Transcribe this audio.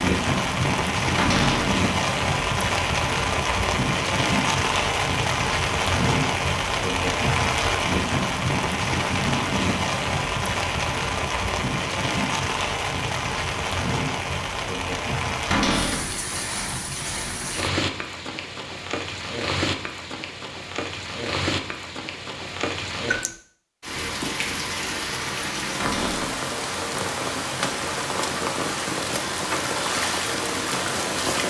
(no speech)